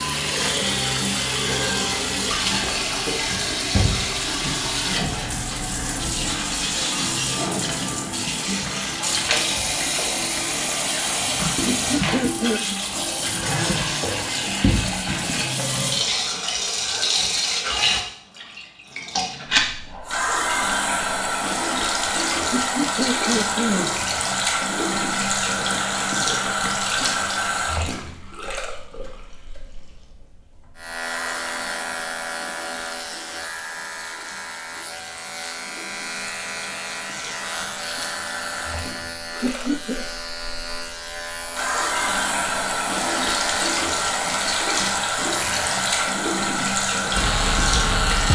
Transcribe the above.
(no speech)